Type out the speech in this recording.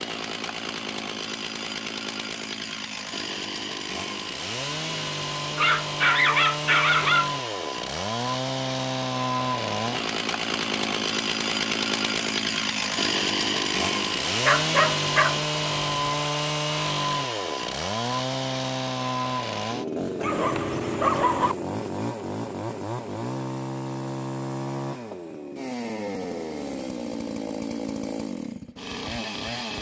(no speech)